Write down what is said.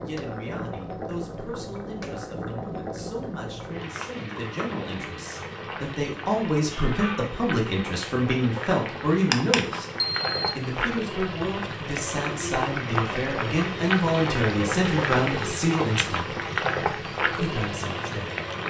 Yet in reality, those personal interests of the moment so much transcend the general interests that they always prevent the public interest from being felt or even noticed. In the Petersburg world, this sad side of the affair again involuntarily centered round a single incident. He thought himself dead.